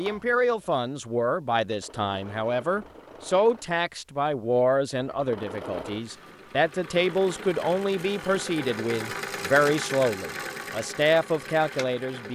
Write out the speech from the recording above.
The imperial funds were, by this time, however, so taxed by wars and other difficulties that the tables could only be proceeded with very slowly, a staff of calculators